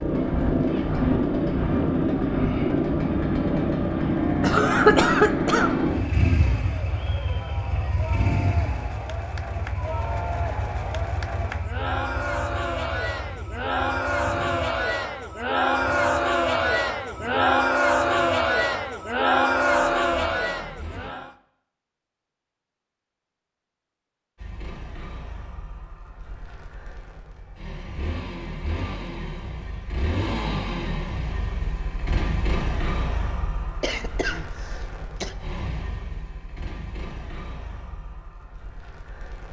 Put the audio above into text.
(no speech)